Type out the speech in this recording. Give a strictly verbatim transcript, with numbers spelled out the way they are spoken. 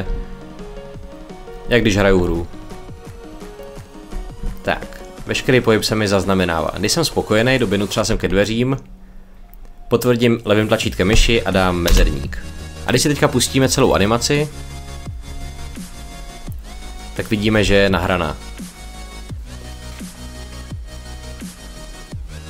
Jak když hraju hru. Tak, veškerý pohyb se mi zaznamenává. Když jsem spokojený, doběhnu třeba sem ke dveřím, potvrdím levým tlačítkem myši a dám mezerník. A když si teďka pustíme celou animaci, tak vidíme, že je nahraná.